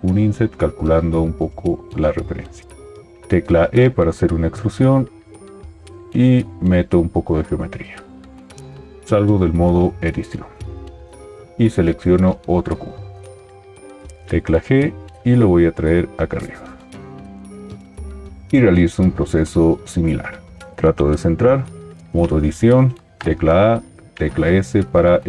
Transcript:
un inset calculando un poco la referencia. Tecla E para hacer una extrusión y meto un poco de geometría. Salgo del modo edición y selecciono otro cubo. Tecla G y lo voy a traer acá arriba. Y realizo un proceso similar. Trato de centrar, modo edición, tecla A, tecla S para